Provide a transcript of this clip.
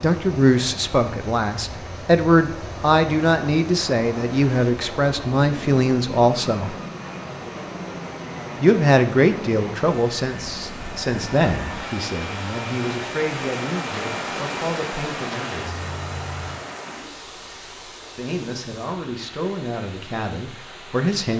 Dr. Bruce spoke at last. "Edward, I do not need to say that you have expressed my feelings also. You have had a great deal of trouble since then," he said, and then he was afraid he had wounded or called a painful memory. Amos had already stolen out of the cabin, where his hand